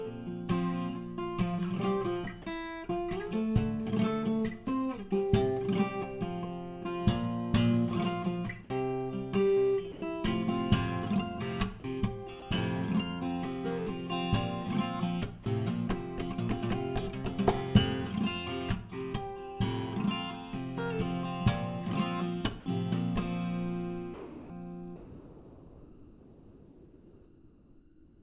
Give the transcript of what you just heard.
(no speech)